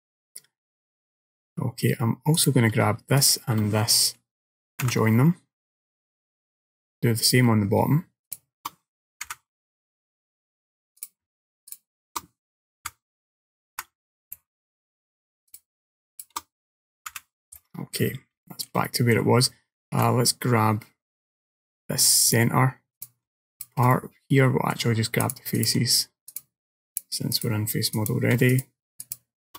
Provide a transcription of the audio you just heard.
Okay, I'm also going to grab this and this and join them. Do the same on the bottom. Okay, that's back to where it was. Let's grab this center part here. We'll actually just grab the faces since we're in face mode already.